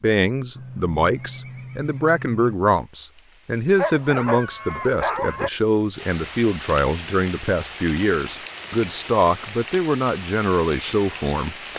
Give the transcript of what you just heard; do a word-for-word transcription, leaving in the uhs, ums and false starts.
Bangs, the Mikes, and the Brackenberg Romps, and his have been amongst the best at the shows and the field trials during the past few years. Good stock, but they were not generally show form,